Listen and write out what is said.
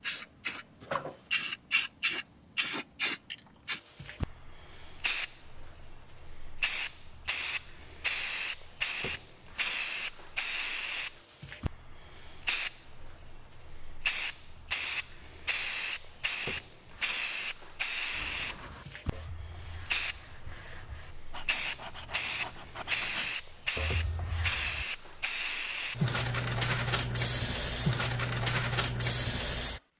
(no speech)